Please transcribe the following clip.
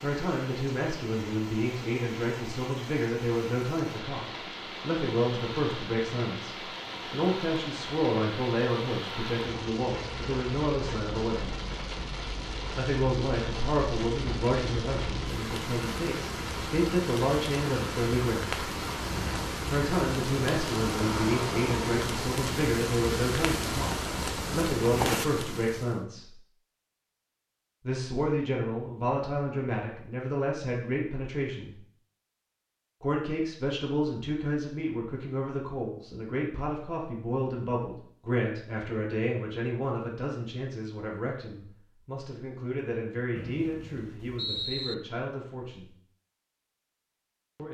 For a time, the two masculine human beings ate and drank with so much vigor that there was no time for talk. Leffingwell was the first to break silence. An old-fashioned squirrel rifle lay on a post projecting from the wall, but there was no other sign of a weapon. Leffingwell's wife, a powerful woman with large introductions and a pleasant face, gazed at the large hand of a friendly grin. For a time, the two masculine human beings ate and drank with so much vigor that there was no time for talk. Leffingwell was the first to break silence. This swarthy general, volatile and dramatic, nevertheless had great penetration. Corn cakes, vegetables, and 2 kinds of meat were cooking over the coals, and a great pot of coffee boiled and bubbled. Grant, after a day in which any one of a dozen chances would have wrecked him, must have concluded that in very deed and truth he was the favorite child of fortune.